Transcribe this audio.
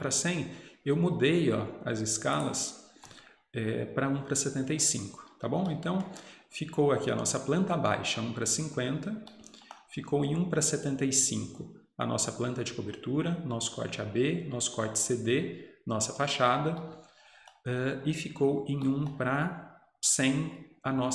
para 100, eu mudei as escalas para 1:75, tá bom? Então, ficou aqui a nossa planta baixa 1:50, ficou em 1:75 a nossa planta de cobertura, nosso corte AB, nosso corte CD, nossa fachada, e ficou em 1:100 a nossa